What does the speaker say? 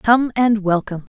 Come and welcome.